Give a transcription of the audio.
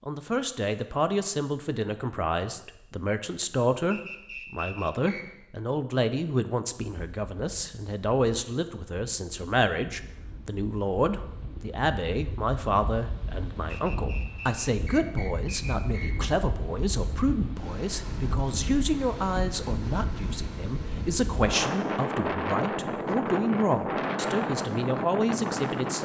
On the first day, the party assembled for dinner comprised the merchant's daughter, my mother, an old lady who had once been her governess, and had always lived with her since her marriage, the new lord, the abbe, my father, and my uncle. I say good boys, not merely clever boys, or prudent boys, because using your eyes or not using them is a question of doing right or doing wrong. Stoker's demeanor always exhibited